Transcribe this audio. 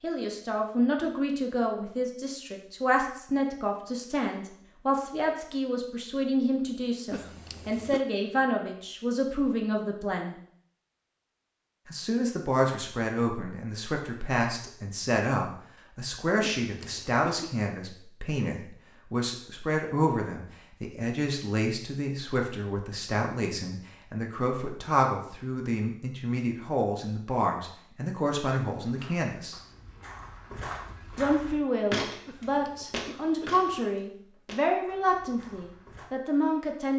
Heliostov would not agree to go with his district to ask Snetkov to stand, while Sviazhsky was persuading him to do so, and Sergey Ivanovitch was approving of the plan. As soon as the bars were spread open and the swifter passed and set up, a square sheet of the stoutest canvas, painted, was spread over them, the edges laced to the swifter with the stout lacing, and the crowfoot toggled through the intermediate holes in the bars and the corresponding holes in the canvas. John freewheeled, but, on the contrary, very reluctantly, let the monk attend